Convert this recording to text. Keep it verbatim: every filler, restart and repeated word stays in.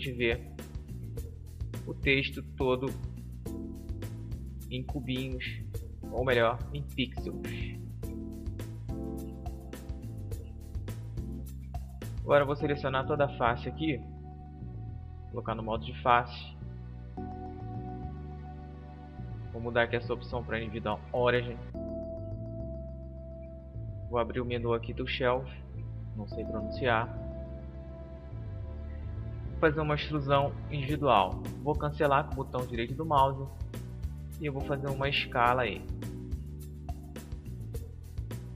gente vê o texto todo em cubinhos, ou melhor, em pixels. Agora eu vou selecionar toda a face aqui, colocar no modo de face. Vou mudar aqui essa opção para individual origin. Vou abrir o menu aqui do shelf, não sei pronunciar. Vou fazer uma extrusão individual. Vou cancelar com o botão direito do mouse e eu vou fazer uma escala aí.